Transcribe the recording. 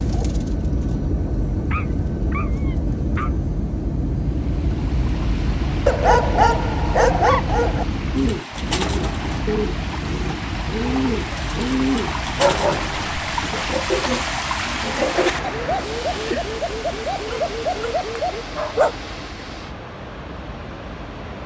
(no speech)